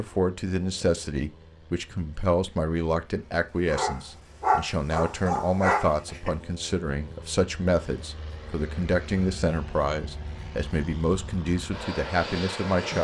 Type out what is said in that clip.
forward to the necessity which compels my reluctant acquiescence, and shall now turn all my thoughts upon considering of such methods for the conducting this enterprise as may be most conducive to the happiness of my child